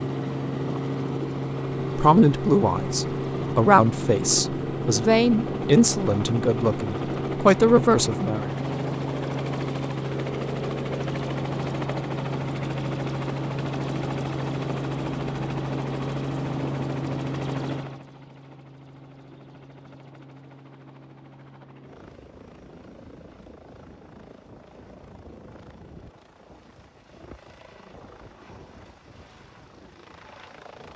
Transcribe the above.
Prominent blue eyes, a round face, was vain, insolent, and good-looking, quite the reverse of Merrick.